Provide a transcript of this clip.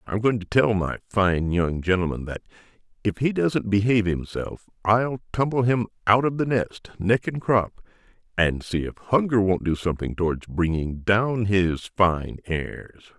I'm going to tell my fine young gentleman that if he doesn't behave himself, I'll tumble him out of the nest, neck and crop, and see if hunger won't do something towards bringing down his fine airs."